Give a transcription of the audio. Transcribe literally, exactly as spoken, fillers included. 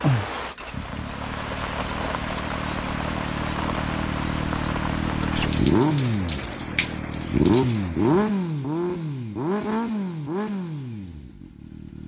(no speech)